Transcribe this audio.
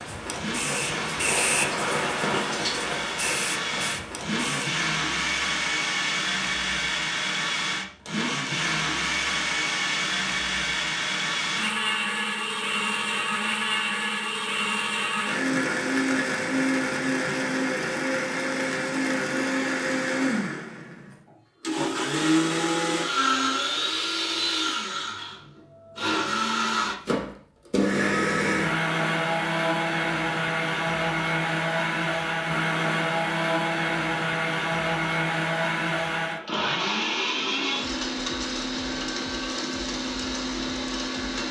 (no speech)